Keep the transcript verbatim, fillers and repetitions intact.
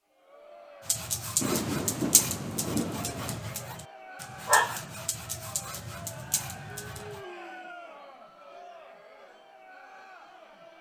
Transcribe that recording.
(no speech)